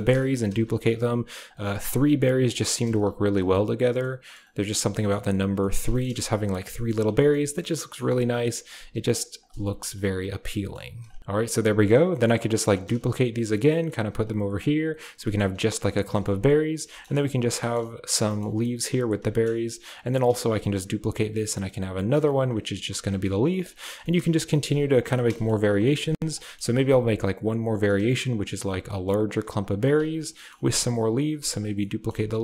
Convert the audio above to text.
berries and duplicate them. 3 berries just seem to work really well together. There's just something about the number 3, just having like 3 little berries that just looks really nice. It just looks very appealing. All right, so there we go. Then I could just like duplicate these again, kind of put them over here. So we can have just like a clump of berries, and then we can just have some leaves here with the berries. And then also I can just duplicate this and I can have another one, which is just going to be the leaf. And you can just continue to kind of make more variations. So maybe I'll make like one more variation, which is like a larger clump of berries with some more leaves. So maybe duplicate the